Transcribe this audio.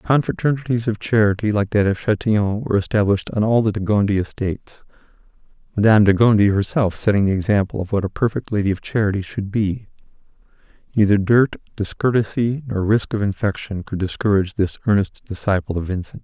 Confraternities of charity like that of Châtillon were established on all the de Gondi estates, Madame de Gondi herself setting the example of what a perfect lady of charity should be. Neither dirt, discourtesy, nor risk of infection could discourage this earnest disciple of Vincent.